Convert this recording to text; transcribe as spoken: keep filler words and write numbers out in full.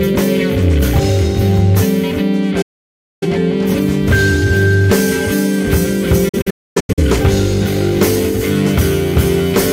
(no speech)